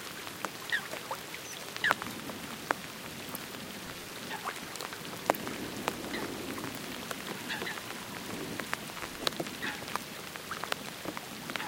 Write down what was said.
(no speech)